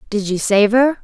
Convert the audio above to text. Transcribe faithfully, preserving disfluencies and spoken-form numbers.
Did you save her?